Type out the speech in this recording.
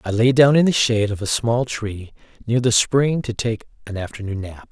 I lay down in the shade of a small tree near the spring to take an afternoon nap.